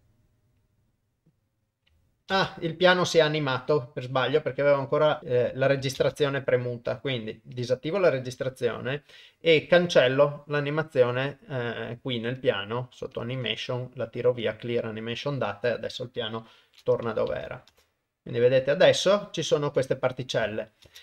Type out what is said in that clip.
Ah, il piano si è animato per sbaglio perché avevo ancora la registrazione premuta, quindi disattivo la registrazione e cancello l'animazione qui nel piano, sotto animation, la tiro via, clear animation data e adesso il piano torna dove era. Quindi vedete adesso ci sono queste particelle.